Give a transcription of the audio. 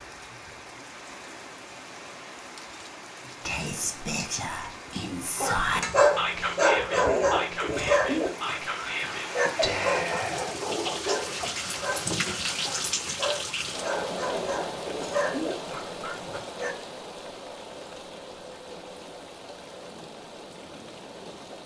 Tastes better inside. I come near it. I come near it. I come near it.